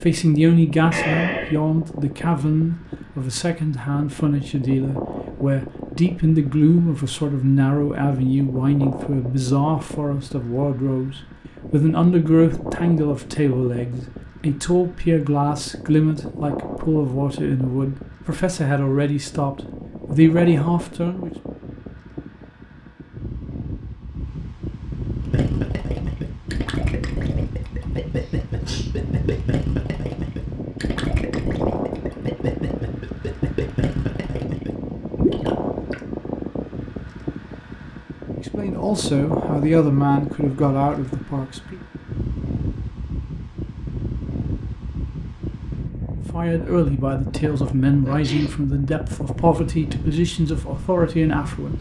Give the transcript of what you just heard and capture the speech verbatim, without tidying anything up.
facing the only gas lamp beyond the cavern of a second-hand furniture dealer, where, deep in the gloom of a sort of narrow avenue winding through a bizarre forest of wardrobes, with an undergrowth tangle of table legs, a tall pier glass glimmered like a pool of water in the wood. The professor had already stopped, with a ready half-turn which explained also how the other man could have got out of the park's peak. Fired early by the tales of men rising from the depth of poverty to positions of authority and affluence.